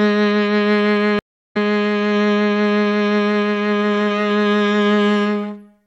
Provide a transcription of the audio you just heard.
(no speech)